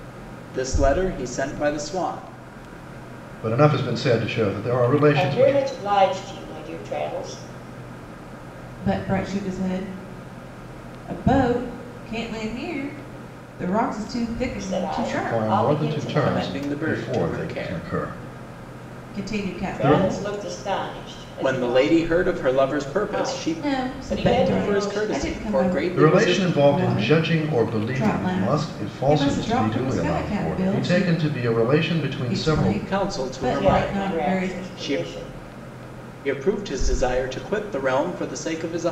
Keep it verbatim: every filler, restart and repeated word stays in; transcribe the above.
This letter he sent by the Swan. But enough has been said to show that there are relations. I'm very much obliged to you, my dear Traddles. Button Bright shook his head. A boat can't land here. The rocks is too thick and too sharp. More than two turns before they can occur. Continued Captain. Traddles looked astonished. When the lady heard of her lover's purpose, she no, thanked him for his courtesy. For great the relation involved in judging or believing must, if falsehoods to be duly allowed for, be taken to be a relation between several counsel to her mind. She approved his desire to quit the realm for the sake of his